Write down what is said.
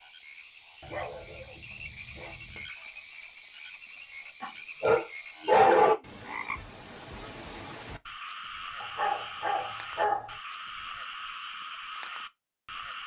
(no speech)